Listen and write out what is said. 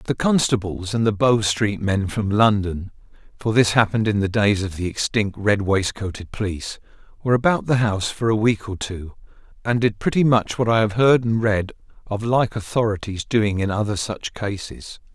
The constables and the Bow Street men from London, for this happened in the days of the extinct red-waistcoated police, were about the house for a week or two, and did pretty much what I have heard and read of like authorities doing in other such cases.